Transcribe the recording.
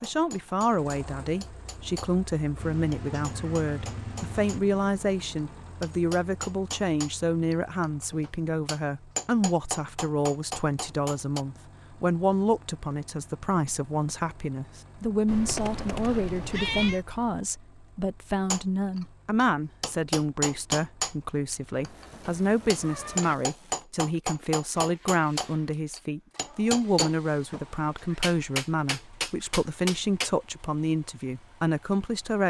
"I shan't be far away, Daddy." She clung to him for a minute without a word, a faint realisation of the irrevocable change so near at hand sweeping over her. And what, after all, was $20 a month, when one looked upon it as the price of one's happiness? The women sought an orator to defend their cause, but found none. "A man," said young Brewster conclusively, "has no business to marry till he can feel solid ground under his feet." The young woman arose with a proud composure of manner, which put the finishing touch upon the interview, and accomplished her